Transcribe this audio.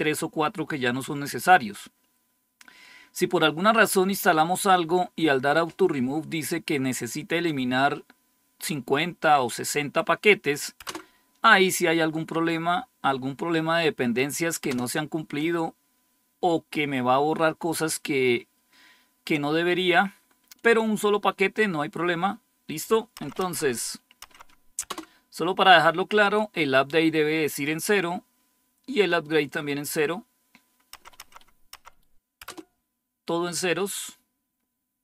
3 o 4 que ya no son necesarios. Si por alguna razón instalamos algo y al dar auto remove dice que necesita eliminar 50 o 60 paquetes, ahí sí hay algún problema de dependencias que no se han cumplido o que me va a borrar cosas que no debería, pero un solo paquete no hay problema. ¿Listo? Entonces, solo para dejarlo claro, el update debe decir en 0 y el upgrade también en 0. Todo en ceros.